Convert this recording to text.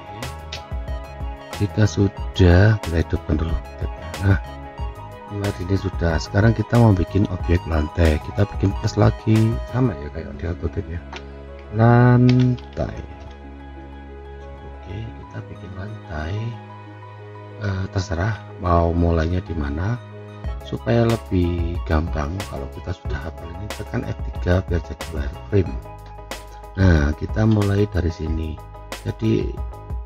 Jika sudah, kita hidupkan dulu. Nah, lihat ini sudah. Sekarang kita mau bikin objek lantai. Kita bikin plus lagi, sama ya kayak di AutoCAD ya. Lantai. Oke, kita bikin lantai. Terserah mau mulainya di mana. Supaya lebih gampang, kalau kita sudah hafal ini, tekan F3 biar jadi wireframe. Nah, kita mulai dari sini. Jadi